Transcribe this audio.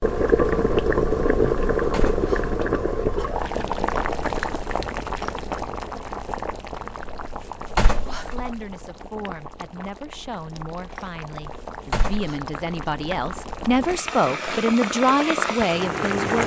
Slenderness of form had never shone more finely. As vehement as anybody else, never spoke but in the driest way of those